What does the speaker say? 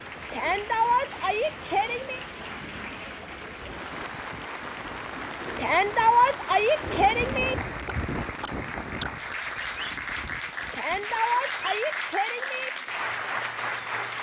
$10? Are you kidding me? $10? Are you kidding me? $10? Are you kidding me?